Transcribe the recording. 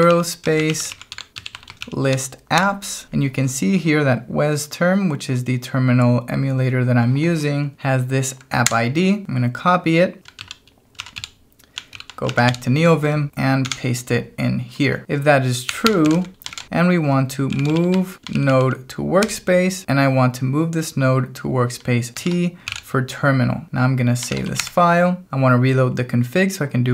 space list apps, and you can see here that WesTerm, which is the terminal emulator that I'm using, has this app ID. I'm going to copy it, go back to NeoVim and paste it in here. If that is true, and we want to move node to workspace, and I want to move this node to workspace T for terminal. Now I'm going to save this file. I want to reload the config so I can do